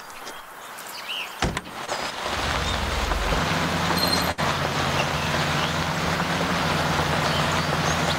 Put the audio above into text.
(no speech)